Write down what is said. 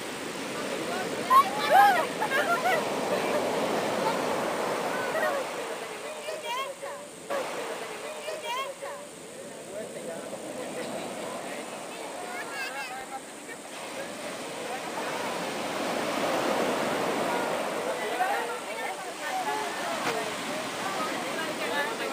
(no speech)